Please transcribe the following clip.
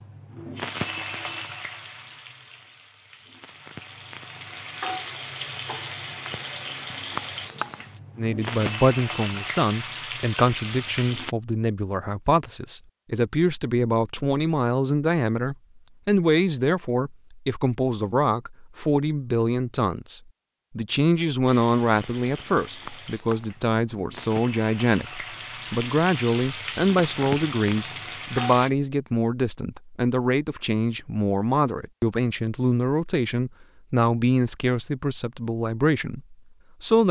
By budding from the Sun, in contradiction of the nebular hypothesis. It appears to be about 20 miles in diameter and weighs, therefore, if composed of rock, 40 billion tons. The changes went on rapidly at first, because the tides were so gigantic. But gradually, and by slow degrees, the bodies get more distant, and the rate of change more moderate, of ancient lunar rotation now being scarcely perceptible libration. So